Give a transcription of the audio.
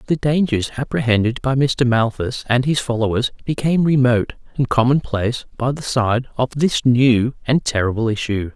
The dangers apprehended by Mr. Malthus and his followers became remote and commonplace by the side of this new and terrible issue.